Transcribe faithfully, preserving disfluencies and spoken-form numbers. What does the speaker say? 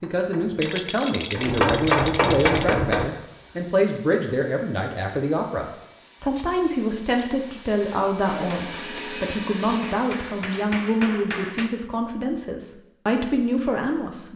because the newspapers tell me that he's a regular habitué of the Cracker Barrel and plays bridge there every night after the opera. Sometimes he was tempted to tell Auda all, but he could not doubt how the young woman would receive his confidences. Might be new for Amos,